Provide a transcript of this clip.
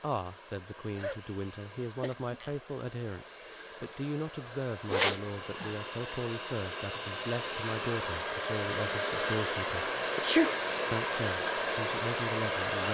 "Ah," said the queen to De Winter, "he is one of my faithful adherents; but do you not observe, my dear lord, that we are so poorly served that it is left to my daughter to fill the office of doorkeeper?" "Quite so," and she opened the letter and read